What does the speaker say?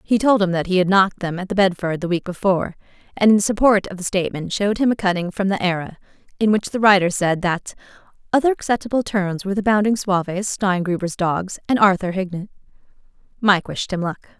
He told him that he had knocked them at the Bedford the week before, and in support of the statement showed him a cutting from the Era, in which the writer said that other acceptable terms were the Bounding Suaves, Steingruber's dogs, and Arthur Hignett. Mike wished him luck.